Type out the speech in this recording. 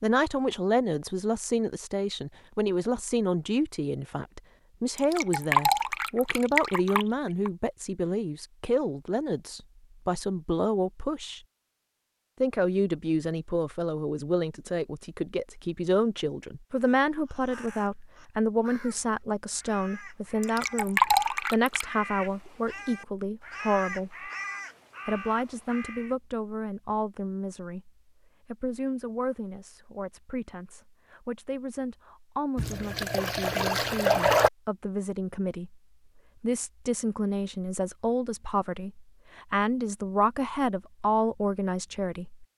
The night on which Leonards was last seen at the station, when he was last seen on duty, in fact, Miss Hale was there, walking about with a young man who, Betsy believes, killed Leonards by some blow or push. Think how you'd abuse any poor fellow who was willing to take what he could get to keep his own children. For the man who plotted without, and the woman who sat like a stone within that room, the next half hour were equally horrible. It obliges them to be looked over in all their misery. It presumes a worthiness, or its pretense, which they resent almost as much as they do the intrusion of the visiting committee. This disinclination is as old as poverty, and is the rock ahead of all organized charity.